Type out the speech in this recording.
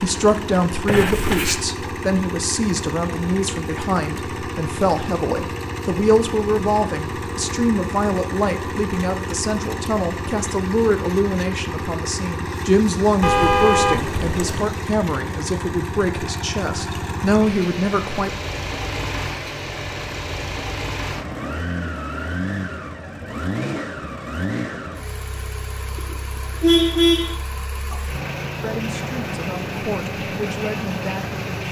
He struck down 3 of the priests. Then he was seized around the knees from behind and fell heavily. The wheels were revolving. A stream of violet light leaping out of the central tunnel cast a lurid illumination upon the scene. Jim's lungs were bursting and his heart hammering as if it would break his chest. No, he would never quite... Spreading streets about the court, which led him back into the